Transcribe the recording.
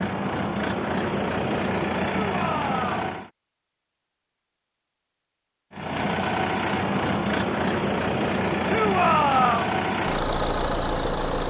(no speech)